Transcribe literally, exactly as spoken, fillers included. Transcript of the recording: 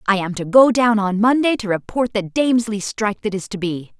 I am to go down on Monday to report the Damesley strike that is to be.